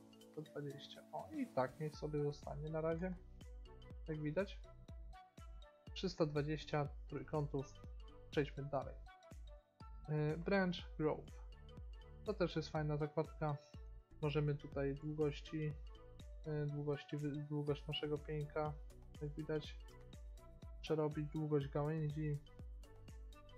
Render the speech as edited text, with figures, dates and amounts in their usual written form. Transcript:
120. O, i tak niech sobie zostanie na razie. Jak widać. 320 trójkątów. Przejdźmy dalej. Branch Grove. To też jest fajna zakładka. Możemy tutaj długość naszego pieńka, jak widać, przerobić długość gałęzi.